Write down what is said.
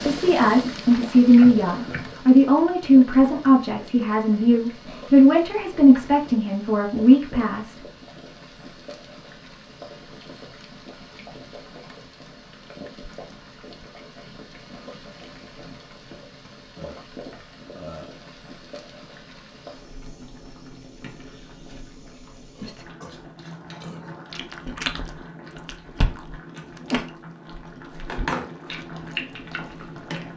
To see us and to see the new yacht are the only two present objects he has in view. Midwinter has been expecting him for a week past.